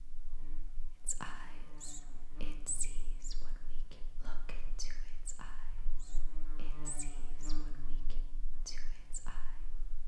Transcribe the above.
its eyes. It sees when we can look into its eyes. It sees when we can to its eyes.